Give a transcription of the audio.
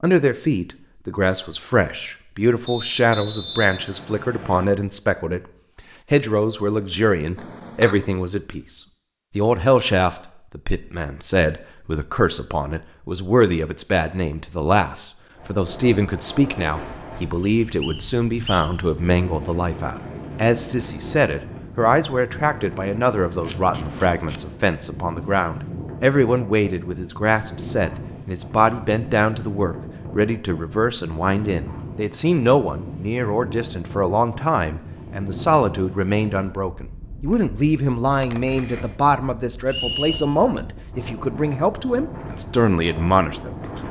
Under their feet, the grass was fresh. Beautiful shadows of branches flickered upon it and speckled it. Hedgerows were luxuriant. Everything was at peace. The old hell shaft, the pit man said, with a curse upon it, was worthy of its bad name to the last, for though Stephen could speak now, he believed it would soon be found to have mangled the life out of him. As Sissy said it, her eyes were attracted by another of those rotten fragments of fence upon the ground. Everyone waited with his grasp set and his body bent down to the work, ready to reverse and wind in. They had seen no one, near or distant, for a long time, and the solitude remained unbroken. You wouldn't leave him lying maimed at the bottom of this dreadful place a moment, if you could bring help to him? And sternly admonished them to keep